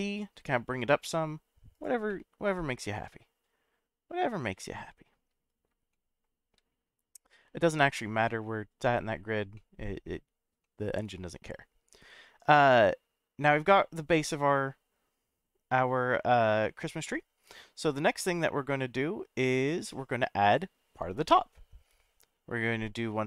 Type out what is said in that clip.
to kind of bring it up some. Whatever makes you happy. Whatever makes you happy. It doesn't actually matter where it's at in that grid. The engine doesn't care. Now we've got the base of our Christmas tree. So the next thing that we're going to do is we're going to add part of the top. We're going to do one